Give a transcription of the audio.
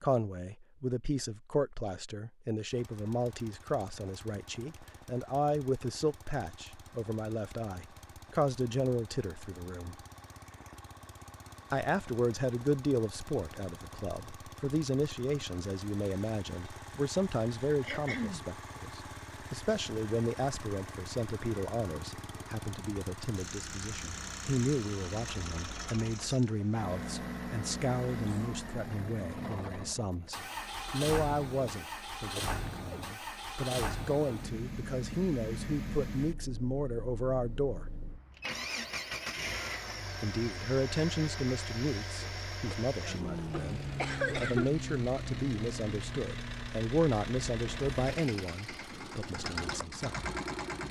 Conway, with a piece of court plaster in the shape of a Maltese cross on his right cheek, and I with a silk patch over my left eye, caused a general titter through the room. I afterwards had a good deal of sport out of the club, for these initiations, as you may imagine, were sometimes very comical spectacles, especially when the aspirant for centipedal honors happened to be of a timid disposition. He knew we were watching him, and made sundry mouths, and scowled in the most threatening way or raised sums. No, I wasn't, but I was going to, because he knows who put Meeks's mortar over our door. Indeed, her attentions to Mr. Meeks, whose mother she might have been, of a nature not to be misunderstood, and were not misunderstood by anyone but Mr. Meeks himself.